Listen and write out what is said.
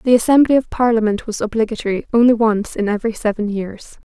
The Assembly of Parliament was obligatory only once in every 7 years.